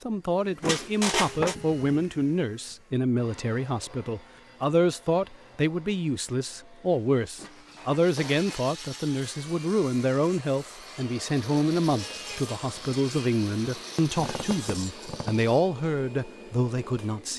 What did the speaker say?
Some thought it was improper for women to nurse in a military hospital. Others thought they would be useless or worse. Others again thought that the nurses would ruin their own health and be sent home in a month to the hospitals of England and talk to them, and they all heard, though they could not see.